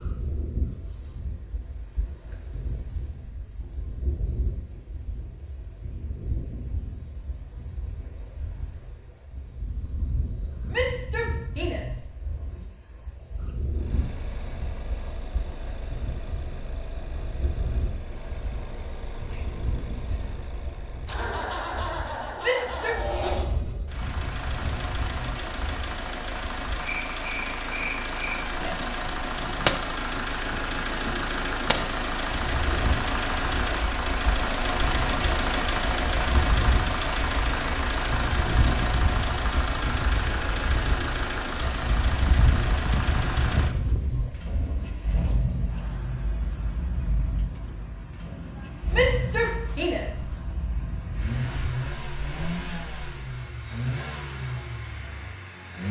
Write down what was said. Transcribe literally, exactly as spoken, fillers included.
Mister Penis. Mister Mister Penis.